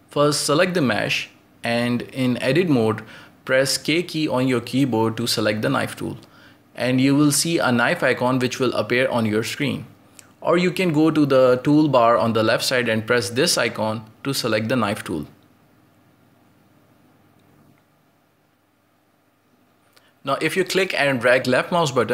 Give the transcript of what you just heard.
First, select the mesh, and in edit mode, press K key on your keyboard to select the knife tool, and you will see a knife icon which will appear on your screen. Or you can go to the toolbar on the left side and press this icon to select the knife tool. Now if you click and drag left mouse button,